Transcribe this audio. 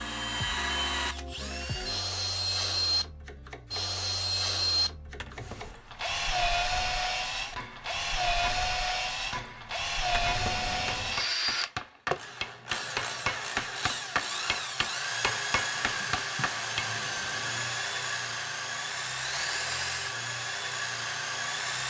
(no speech)